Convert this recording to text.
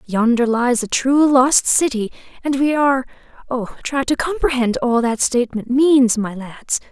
Yonder lies a true lost city, and we are— Oh, try to comprehend all that statement means, my lads.